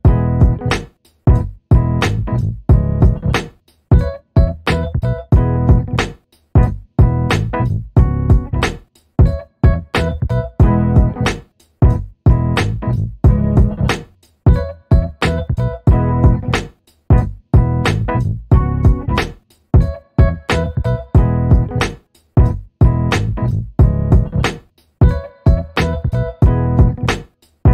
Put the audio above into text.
(no speech)